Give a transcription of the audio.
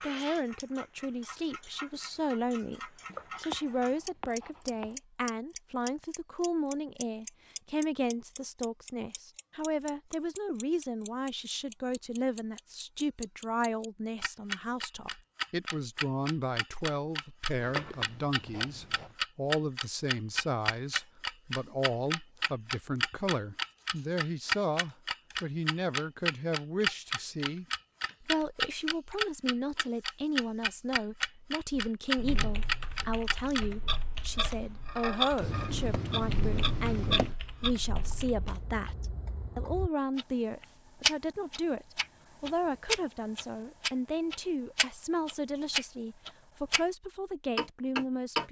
The Heron could not truly sleep, she was so lonely. So she rose at break of day, and, flying through the cool morning air, came again to the Stork's nest. However, there was no reason why she should go to live in that stupid dry old nest on the housetop. It was drawn by 12 pair of donkeys, all of the same size, but all of different color. There he saw what he never could have wished to see. Well, if you will promise me not to let anyone else know, not even King Eagle, I will tell you, she said. Oh ho, chirped Whitebird, angry. We shall see about that. All around the earth, but I did not do it, although I could have done so, and then too I smell so deliciously, for close before the gate bloomed the most